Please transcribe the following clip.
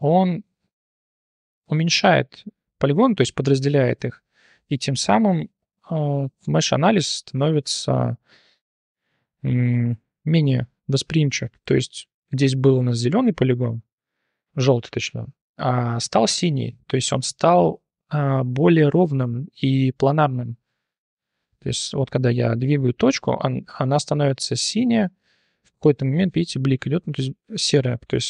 он уменьшает полигоны, то есть подразделяет их, и тем самым меш-анализ становится менее восприимчив. То есть здесь был у нас зеленый полигон, желтый точнее, а стал синий, то есть он стал более ровным и планарным. То есть вот когда я двигаю точку, она становится синяя, в какой-то момент, видите, блик идет, ну, то есть серая, то есть